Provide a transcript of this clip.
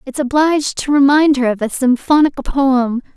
it's obliged to remind her of a symphonic poem